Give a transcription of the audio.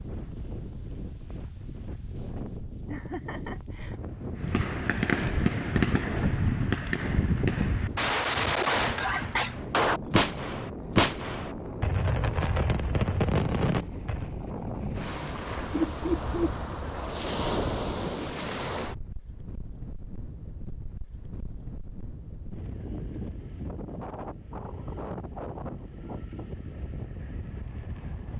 (no speech)